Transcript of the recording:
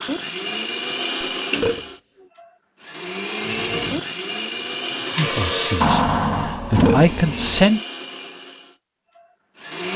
People see that I can send